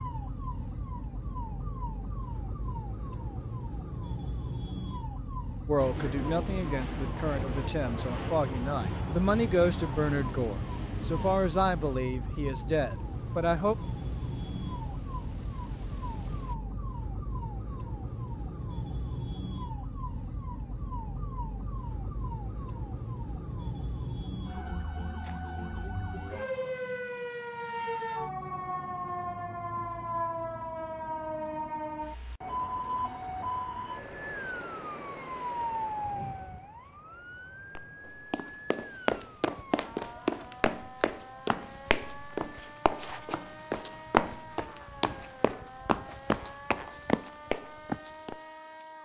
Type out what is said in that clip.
World could do nothing against the current of the Thames on a foggy night. The money goes to Bernard Gore. So far as I believe, he is dead. But I hope...